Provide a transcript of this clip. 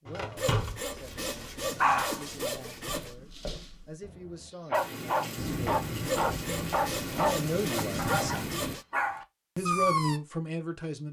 As if he was sorry. I know you are. His revenue from advertisement